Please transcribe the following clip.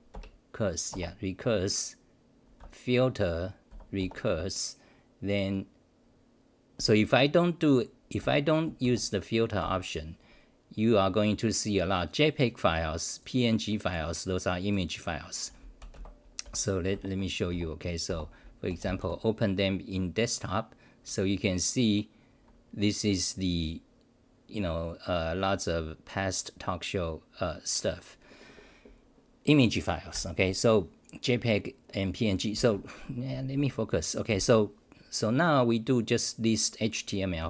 recurse, filter, recurse. Then, so if I don't use the filter option, you are going to see a lot of JPEG files, PNG files, those are image files. So let me show you, okay? So for example, open them in desktop, so you can see this is the, lots of past talk show stuff. Image files, okay? So JPEG and PNG. So let me focus. Okay, so now we do just this HTML